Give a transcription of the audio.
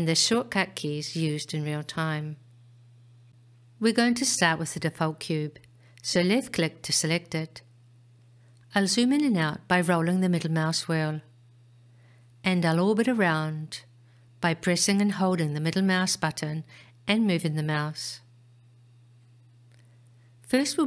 and the shortcut keys used in real time. We're going to start with the default cube, so left click to select it. I'll zoom in and out by rolling the middle mouse wheel, and I'll orbit around by pressing and holding the middle mouse button and moving the mouse. First we'll